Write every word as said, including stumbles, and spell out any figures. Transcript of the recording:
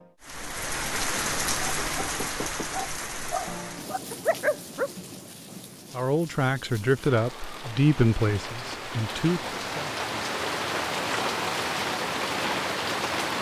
Our old tracks are drifted up, deep in places, and too